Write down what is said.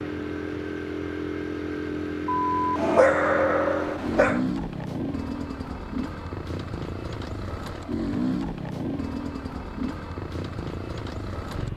(no speech)